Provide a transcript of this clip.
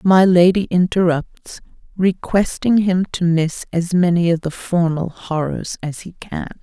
My lady interrupts, requesting him to miss as many of the formal horrors as he can.